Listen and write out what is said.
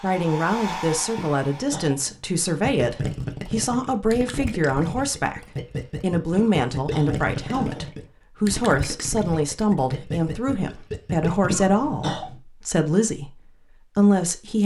Riding round this circle at a distance to survey it, he saw a brave figure on horseback, in a blue mantle and a bright helmet, whose horse suddenly stumbled and threw him. "Had a horse at all," said Lizzie, "unless he